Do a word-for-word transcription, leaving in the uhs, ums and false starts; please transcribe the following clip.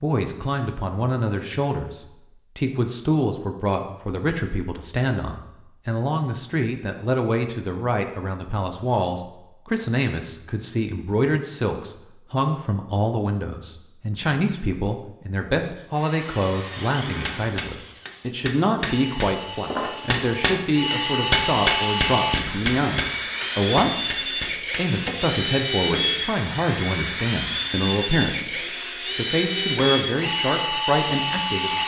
Boys climbed upon one another's shoulders. Teakwood stools were brought for the richer people to stand on, and along the street that led away to the right around the palace walls, Chris and Amos could see embroidered silks hung from all the windows, and Chinese people in their best holiday clothes laughing excitedly. It should not be quite flat, as there should be a sort of stop or drop between the eyes. A what? Amos stuck his head forward, trying hard to understand. General appearance. The face should wear a very sharp, bright, and active expression.